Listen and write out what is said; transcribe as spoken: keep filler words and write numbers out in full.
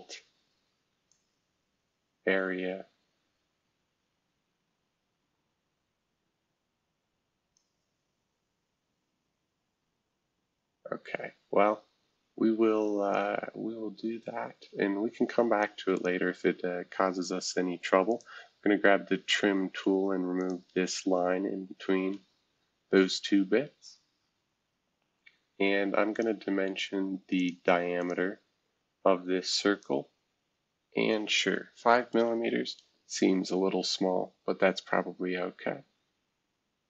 area okay, well, we will uh, we will do that, and we can come back to it later if it uh, causes us any trouble. I'm going to grab the trim tool and remove this line in between those two bits. And I'm going to dimension the diameter of this circle. And sure, five millimeters seems a little small, but that's probably okay.